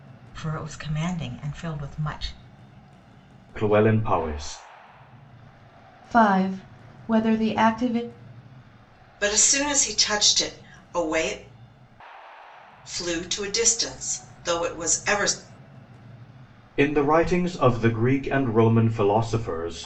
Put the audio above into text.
for it was commanding and filled with much. Llewellyn Powys. 5. Whether the active... But as soon as he touched it, away it flew to a distance, though it was ever... In the writings of the Greek and Roman philosophers,